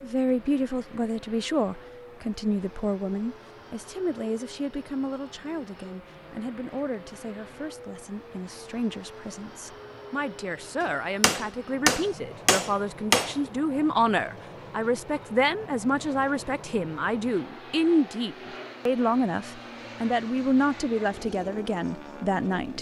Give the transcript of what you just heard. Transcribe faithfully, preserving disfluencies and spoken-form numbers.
Very beautiful weather, to be sure, continued the poor woman, as timidly as if she had become a little child again, and had been ordered to say her first lesson in a stranger's presence. My dear sir, I emphatically repeat it. Your father's convictions do him honor. I respect them as much as I respect him, I do. Indeed. Stayed long enough, and that we were not to be left together again that night.